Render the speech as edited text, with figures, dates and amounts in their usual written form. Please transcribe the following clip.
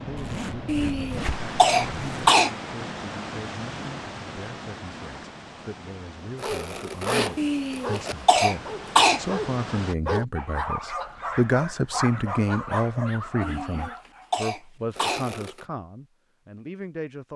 So far from being hampered by this, the gossips seem to gain all the more freedom from it. Was for Kanto's Khan, and leaving Deja thought